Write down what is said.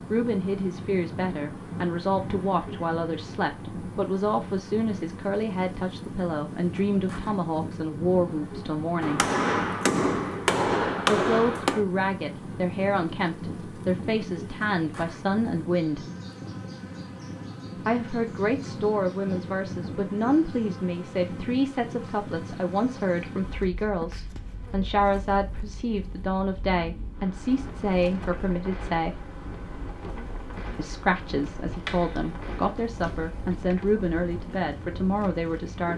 Reuben hid his fears better, and resolved to watch while others slept, but was off as soon as his curly head touched the pillow, and dreamed of tomahawks and war whoops till morning. Their clothes grew ragged, their hair unkempt, their faces tanned by sun and wind. I have heard great store of women's verses, but none pleased me save 3 sets of couplets I once heard from 3 girls. And Shahrazad perceived the dawn of day, and ceased saying her permitted say. The scratches, as he called them, got their supper, and sent Reuben early to bed, for tomorrow they were to start